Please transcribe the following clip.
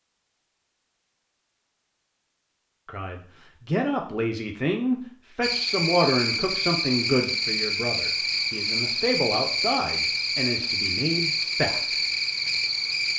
cried. "Get up, lazy thing! Fetch some water and cook something good for your brother. He is in the stable outside, and is to be made fat."